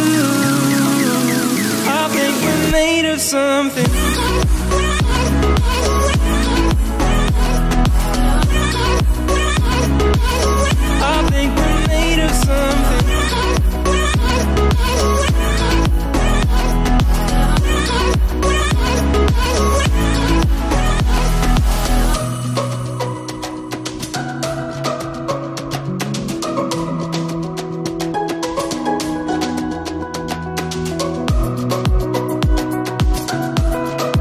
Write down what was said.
I think we're made of something. I think we're made of something.